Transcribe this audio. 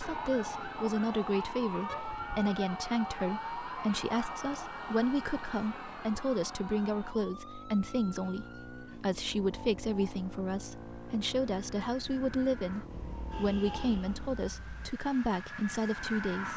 thought this was another great favor, and again thanked her, and she asked us when we could come and told us to bring our clothes and things only, as she would fix everything for us, and showed us the house we would live in when we came and told us to come back inside of 2 days.